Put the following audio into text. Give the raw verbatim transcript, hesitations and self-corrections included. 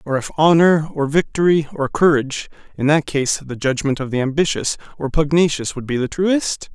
or if honor, or victory, or courage, in that case the judgment of the ambitious or pugnacious would be the truest?